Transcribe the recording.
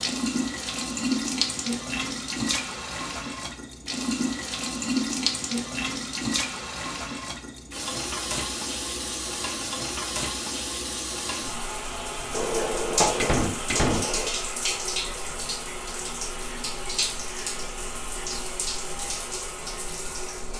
(no speech)